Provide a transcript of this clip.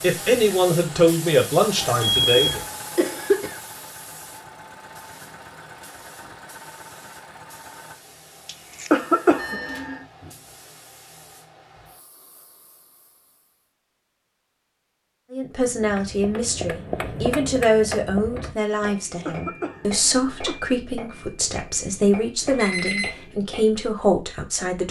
If anyone had told me at lunchtime today... Brilliant personality and mystery, even to those who owed their lives to him. Those soft, creeping footsteps as they reached the landing and came to a halt outside the door.